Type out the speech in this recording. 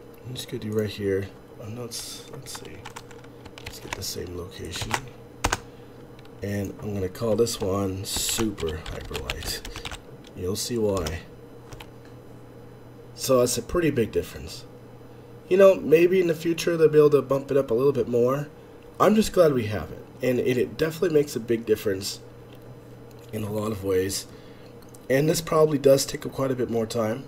I'm just gonna do right here. Let's see. Let's get the same location. And I'm gonna call this one Super Hyperlight. You'll see why. So that's a pretty big difference. You know, maybe in the future they'll be able to bump it up a little bit more. I'm just glad we have it. And it definitely makes a big difference in a lot of ways. And this probably does take quite a bit more time.